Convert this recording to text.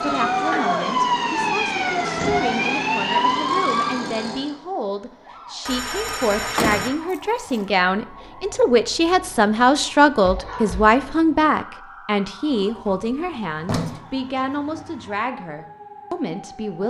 After a moment, he saw something stirring in the corner of the room, and then behold, she came forth dragging her dressing gown, into which she had somehow struggled. His wife hung back, and he, holding her hand, began almost to drag her. A moment bewildered.